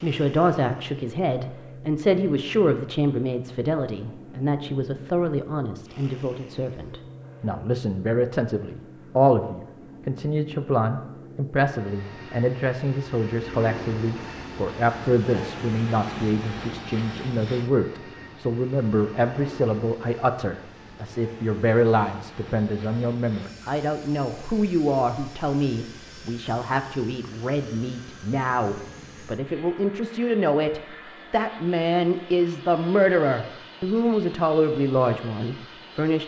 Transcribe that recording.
Monsieur Darzac shook his head and said he was sure of the chambermaid's fidelity, and that she was a thoroughly honest and devoted servant. "Now listen very attentively, all of you," continued Chauvelin impressively, and addressing the soldiers collectively, "for after this we may not be able to exchange another word, so remember every syllable I utter, as if your very lives depended on your memory." "I don't know who you are who tell me we shall have to eat red meat now, but if it will interest you to know it, that man is the murderer." The room was a tolerably large one, furnished